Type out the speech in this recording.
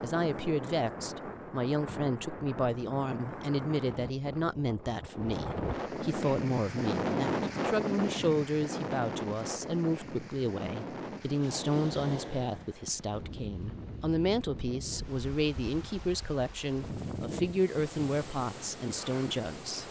As I appeared vexed, my young friend took me by the arm and admitted that he had not meant that for me. He thought more of me than that. Shrugging his shoulders, he bowed to us and moved quickly away, hitting the stones on his path with his stout cane. On the mantelpiece was arrayed the innkeeper's collection of figured earthenware pots and stone jugs.